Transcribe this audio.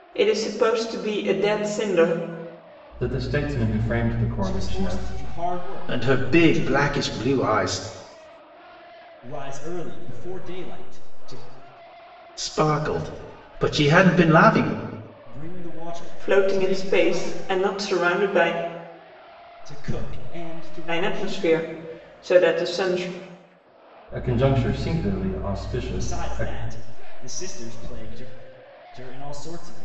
It is supposed to be a dead cinder. The statesman who framed the coronation. And her big blackish blue eyes. Rise early before daylight. Sparkled, but she hadn't been laughing. Bring the water. Floating in space and not surrounded by an atmosphere, so that the sun's a conjuncture singularly auspicious. Besides that, the sisters plagued her in all sorts of